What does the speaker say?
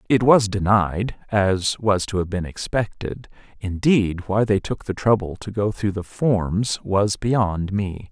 It was denied, as was to have been expected. Indeed, why they took the trouble to go through the forms was beyond me.